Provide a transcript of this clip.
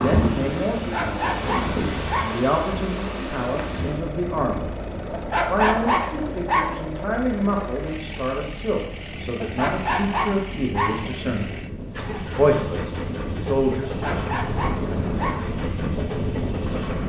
Then take note the opportunity palace is of the armor. Finally, it keeps entirely muffled in scarlet silk, so that not a feature of either is discernible. Voiceless, the soldiers sat.